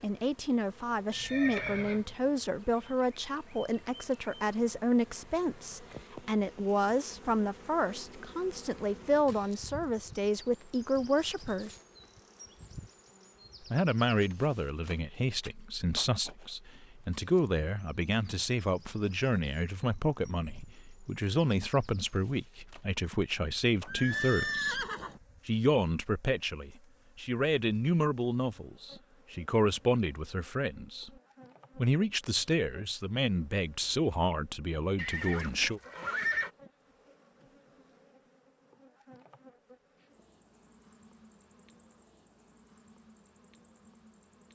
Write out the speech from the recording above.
In 1805, a shoemaker named Tozer built her a chapel in Exeter at his own expense, and it was from the first constantly filled on service days with eager worshippers. I had a married brother living at Hastings, in Sussex, and to go there I began to save up for the journey out of my pocket money, which was only 3d per week, out of which I saved 2/3. She yawned perpetually. She read innumerable novels. She corresponded with her friends. When he reached the stairs, the men begged so hard to be allowed to go on shore.